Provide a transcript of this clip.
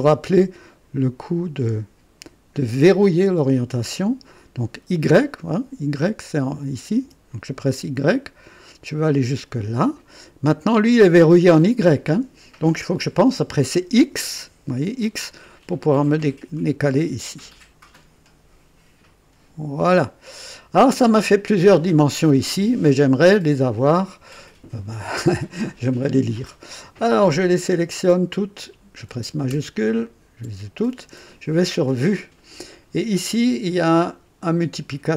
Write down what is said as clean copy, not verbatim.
Rappelez le coup de verrouiller l'orientation. Donc Y, voilà, Y c'est ici, donc je presse Y, je vais aller jusque là. Maintenant lui il est verrouillé en Y, hein. Donc il faut que je pense à presser X, vous voyez, X, pour pouvoir me décaler ici. Voilà. Alors ça m'a fait plusieurs dimensions ici, mais j'aimerais les avoir, j'aimerais les lire. Alors je les sélectionne toutes, je presse majuscule, je les ai toutes, je vais sur Vue. Et ici il y a un multiplicateur.